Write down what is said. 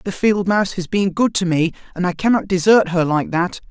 The field mouse has been good to me, and I cannot desert her like that.